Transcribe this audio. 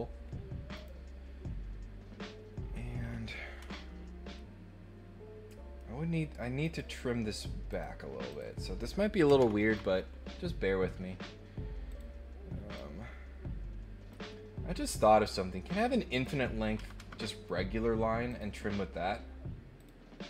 And I need to trim this back a little bit. So this might be a little weird, but just bear with me. I just thought of something. Can I have an infinite length, just regular line and trim with that?